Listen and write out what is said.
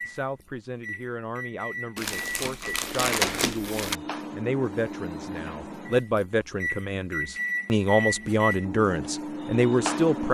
South presented here an army outnumbering its force at Shiloh 2-1, and they were veterans now, led by veteran commanders, almost beyond endurance, and they were still